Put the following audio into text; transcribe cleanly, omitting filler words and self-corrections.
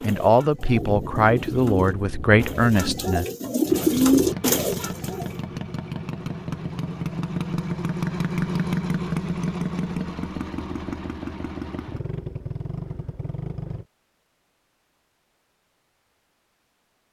And all the people cried to the Lord with great earnestness.